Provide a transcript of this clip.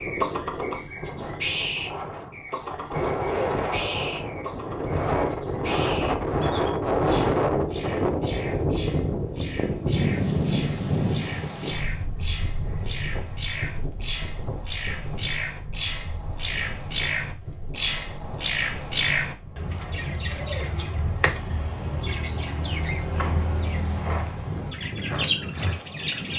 (no speech)